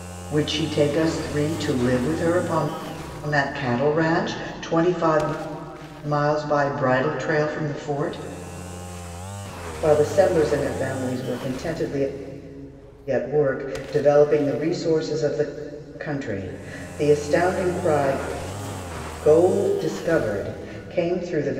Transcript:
Would she take us 3 to live with her upon that cattle ranch, 25 miles by bridle trail from the fort? While the settlers and their families were contentedly at work developing the resources of the country, the astounding cry, "Gold discovered," came through the